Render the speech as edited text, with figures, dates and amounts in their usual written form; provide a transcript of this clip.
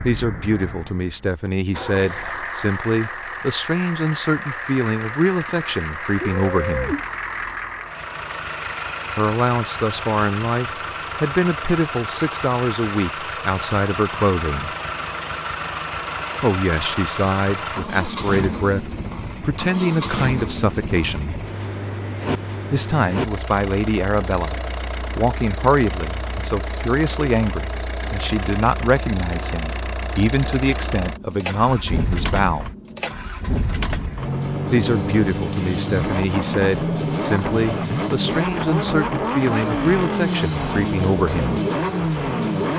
"These are beautiful to me, Stephanie," he said, simply, a strange, uncertain feeling of real affection creeping over him. Her allowance thus far in life had been a pitiful $6 a week outside of her clothing. "Oh yes," she sighed, with aspirated breath, pretending a kind of suffocation. This time it was by Lady Arabella, walking hurriedly and so furiously angry that she did not recognize him, even to the extent of acknowledging his bow. "These are beautiful to me, Stephanie," he said, simply, a strange, uncertain feeling of real affection creeping over him.